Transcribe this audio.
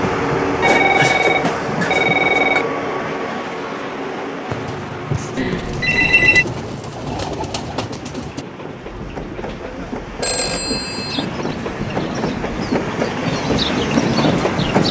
(no speech)